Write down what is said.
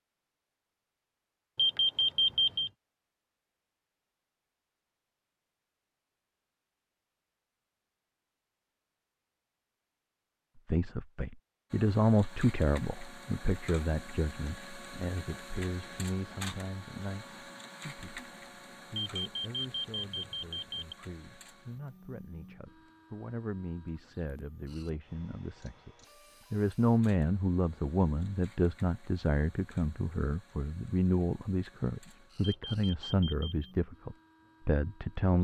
Face of fate. It is almost too terrible, the picture of that judgment, as it appears to me sometimes at night. Be they ever so diverse in creed, do not threaten each other, for whatever may be said of the relation of the sexes. There is no man who loves a woman that does not desire to come to her for the renewal of his courage, for the cutting asunder of his difficulty. Bed to tell